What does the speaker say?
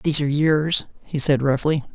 "These are yours," he said roughly.